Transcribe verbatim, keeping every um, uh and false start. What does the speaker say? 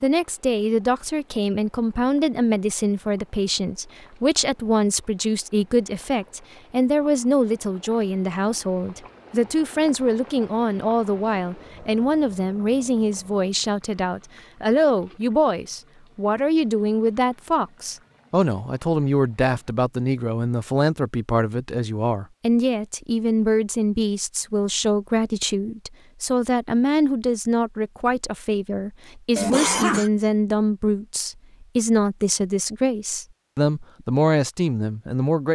The next day, the doctor came and compounded a medicine for the patient, which at once produced a good effect, and there was no little joy in the household. The two friends were looking on all the while, and one of them, raising his voice, shouted out, "Hello, you boys! What are you doing with that fox?" "Oh no, I told him you were daft about the Negro and the philanthropy part of it, as you are." And yet, even birds and beasts will show gratitude, so that a man who does not requite a favor is worse even than dumb brutes. Is not this a disgrace? Them, the more I esteem them, and the more great